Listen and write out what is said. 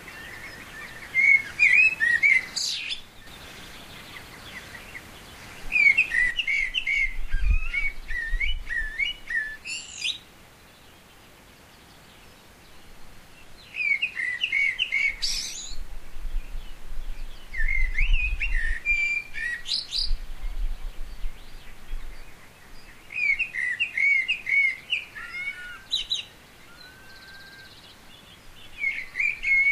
(no speech)